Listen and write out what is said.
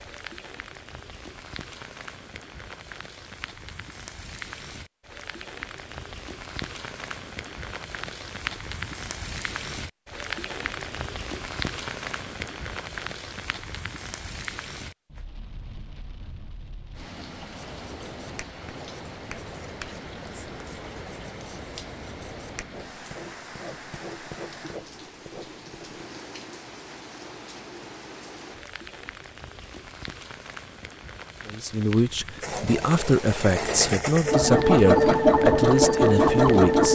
Ways in which the after effects have not disappeared, at least in a few weeks.